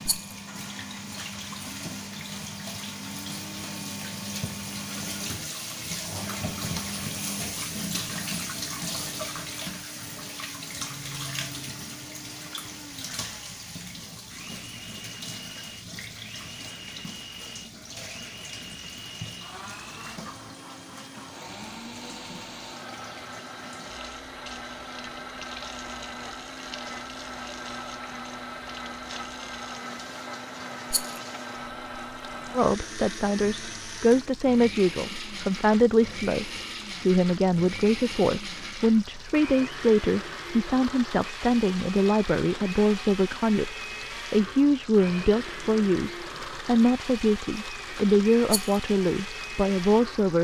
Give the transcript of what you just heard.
"Rob," said Saunders, "goes the same as usual, confoundedly slow," to him again with greater force, when 3 days later he found himself standing in the library at Borlsover-Conduit, a huge room built for use, and not for beauty, in the year of Waterloo, by a Borlsover